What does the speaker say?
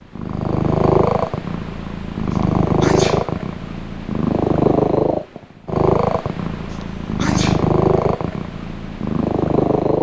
(no speech)